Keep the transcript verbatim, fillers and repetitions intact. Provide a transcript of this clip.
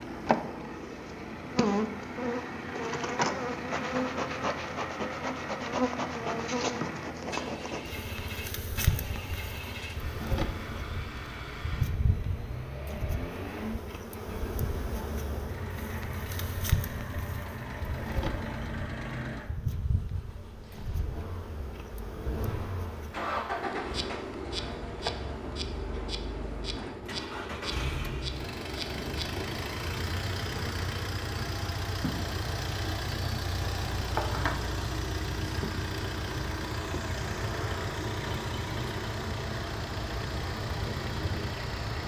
(no speech)